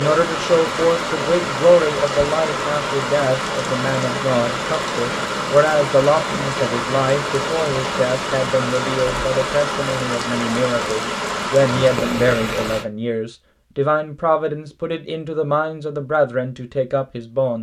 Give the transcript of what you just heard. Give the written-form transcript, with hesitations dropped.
In order to show forth the great glory of the life after death of the man of God, Cuthbert, whereas the loftiness of his life before his death had been revealed by the testimony of many miracles, when he had been buried 11 years, divine providence put it into the minds of the brethren to take up his bones